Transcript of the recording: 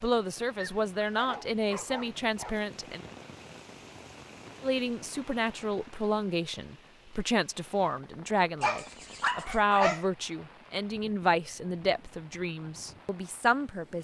below the surface, was there not, in a semi-transparent and supernatural prolongation, perchance deformed and dragon-like, a proud virtue, ending in vice in the depth of dreams. Will be some purpose